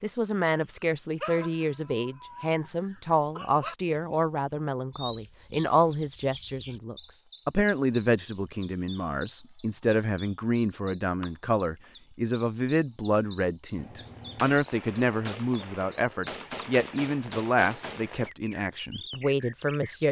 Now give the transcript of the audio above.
This was a man of scarcely 30 years of age, handsome, tall, austere, or rather melancholy, in all his gestures and looks. Apparently the vegetable kingdom in Mars, instead of having green for a dominant color, is of a vivid blood-red tint. On Earth they could never have moved without effort, yet even to the last they kept in action. Waited for Monsieur